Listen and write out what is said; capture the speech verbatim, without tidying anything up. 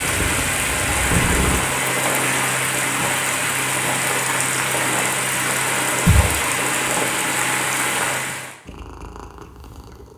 (no speech)